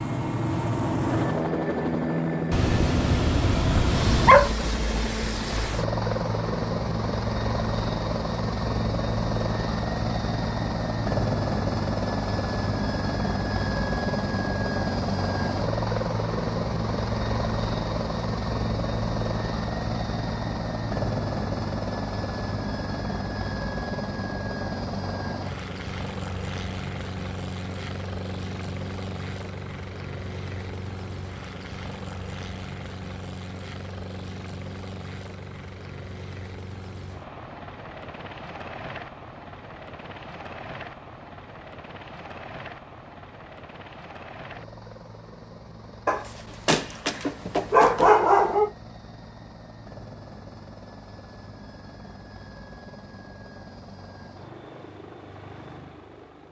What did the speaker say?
(no speech)